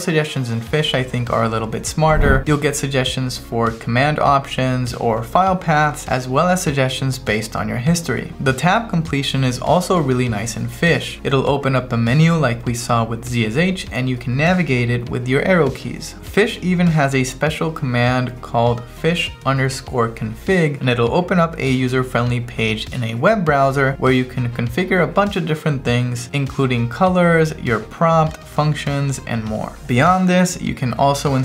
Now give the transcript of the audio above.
Suggestions in Fish, I think, are a little bit smarter. You'll get suggestions for command options or file paths, as well as suggestions based on your history. The tab completion is also really nice in Fish. It'll open up a menu like we saw with ZSH, and you can navigate it with your arrow keys. Fish even has a special command called fish_config, and it'll open up a user-friendly page in a web browser where you can configure a bunch of different things, including colors, your prompt, functions, and more. Beyond this, you can also